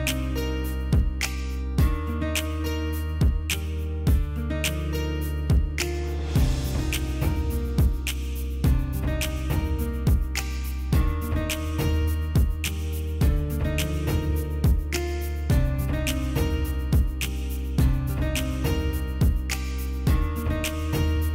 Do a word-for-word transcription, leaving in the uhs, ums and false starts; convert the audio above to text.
(no speech)